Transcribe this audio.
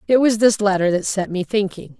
It was this letter that set me thinking.